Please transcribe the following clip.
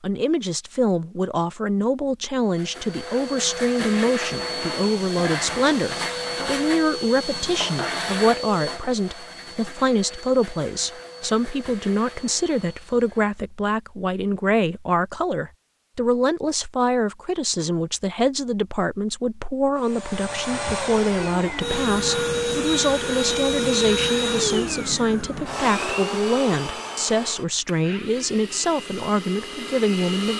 An Imagist film would offer a noble challenge to the overstrained emotion, the overloaded splendor, the mere repetition of what are, at present, the finest photoplays. Some people do not consider that photographic black, white, and gray are color. The relentless fire of criticism which the heads of the departments would pour on the production before they allowed it to pass would result in a standardization of the sense of scientific fact over the land. Cess or strain is in itself an argument for giving woman the